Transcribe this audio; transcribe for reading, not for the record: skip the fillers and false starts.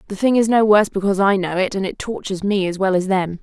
The thing is no worse because I know it, and it tortures me as well as them.